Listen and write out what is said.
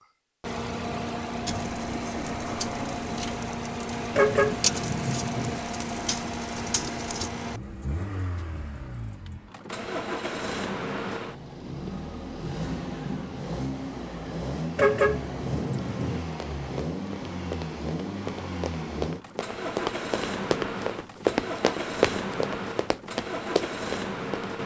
(no speech)